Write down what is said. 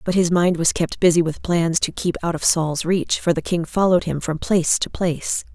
but his mind was kept busy with plans to keep out of Saul's reach, for the king followed him from place to place.